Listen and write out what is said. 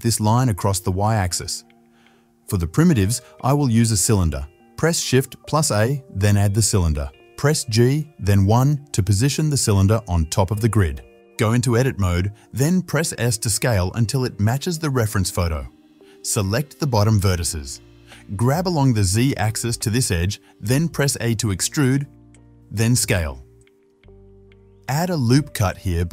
this line across the y-axis. For the primitives, I will use a cylinder. Press Shift plus A, then add the cylinder. Press G, then 1 to position the cylinder on top of the grid. Go into edit mode, then press S to scale until it matches the reference photo. Select the bottom vertices. Grab along the Z-axis to this edge, then press A to extrude, then scale. Add a loop cut here